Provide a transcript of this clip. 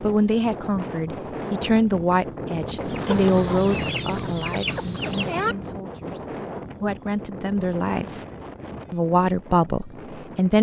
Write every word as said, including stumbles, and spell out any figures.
But when they had conquered, he turned the white edge, and they all rose up alive and thanked the Tin Soldiers, who had granted them their lives, of a water bubble, and then